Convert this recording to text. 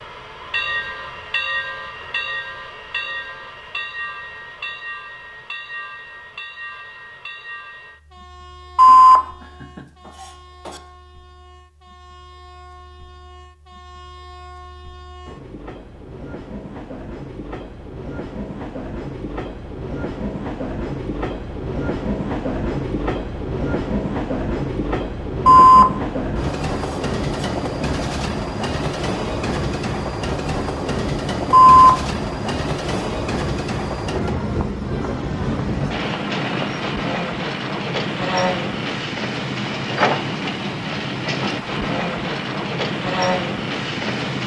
(no speech)